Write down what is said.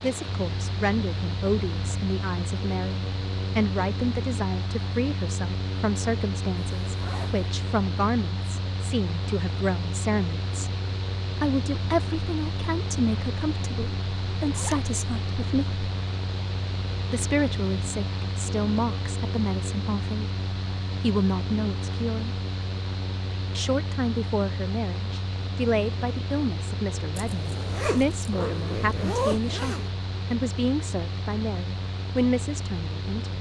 This, of course, rendered him odious in the eyes of Mary, and ripened the desire to free herself from circumstances which, from garments, seemed to have grown cerements. I will do everything I can to make her comfortable and satisfied with me. The spiritually sick still mocks at the medicine offered. He will not know its cure. A short time before her marriage, delayed by the illness of Mr. Redmond, Miss Mortimer happened to be in the shop, and was being served by Mary, when Mrs. Turner entered.